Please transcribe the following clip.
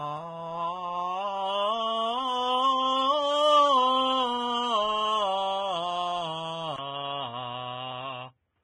(no speech)